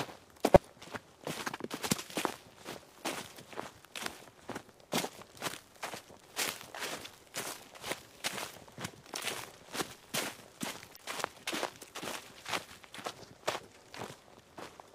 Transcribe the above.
(no speech)